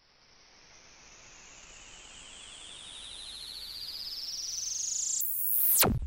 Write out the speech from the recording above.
(no speech)